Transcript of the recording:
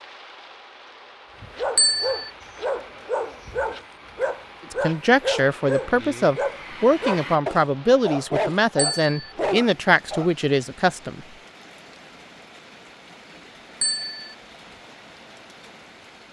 It's conjecture for the purpose of working upon probabilities with the methods and in the tracks to which it is accustomed.